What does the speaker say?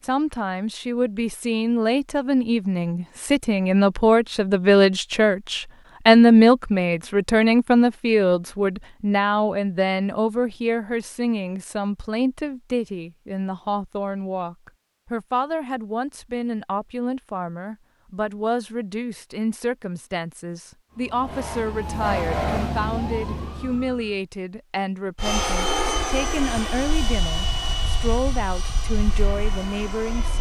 Sometimes she would be seen late of an evening, sitting in the porch of the village church, and the milkmaids returning from the fields would now and then overhear her singing some plaintive ditty in the hawthorn walk. Her father had once been an opulent farmer, but was reduced in circumstances. The officer retired, confounded, humiliated, and repentant, taken an early dinner, strolled out to enjoy the neighboring